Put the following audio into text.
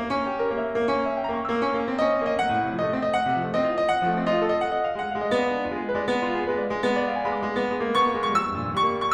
(no speech)